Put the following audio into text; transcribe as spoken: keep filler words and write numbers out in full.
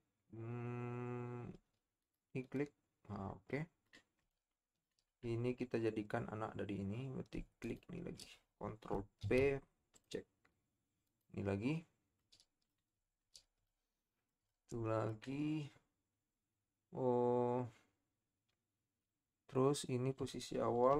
hmm, ini klik. Nah, oke okay. Ini kita jadikan anak dari ini, berarti klik ini lagi, Ctrl P, cek ini lagi, itu lagi. Oh, terus ini posisi awal